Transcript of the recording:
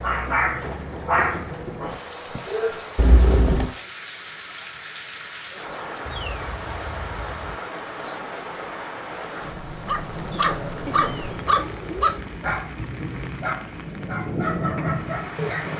(no speech)